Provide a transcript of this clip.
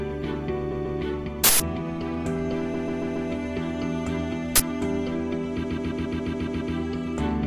(no speech)